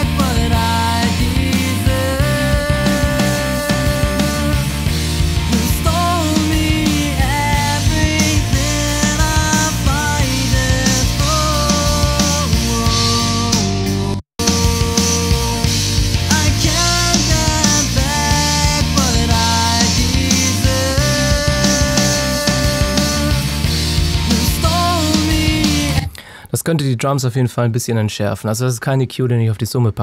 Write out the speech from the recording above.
what I deserve. You stole me everything I fighted for. I can't get back what I deserve. Das könnte die Drums auf jeden Fall ein bisschen entschärfen. Also das ist kein EQ, den ich auf die Summe packe.